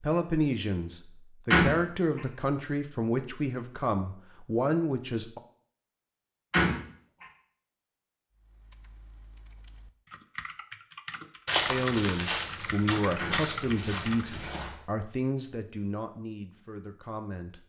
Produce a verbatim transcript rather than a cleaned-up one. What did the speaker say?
Peloponnesians, the character of the country from which we have come, one which has Ionians, whom you are accustomed to beat, are things that do not need further comment.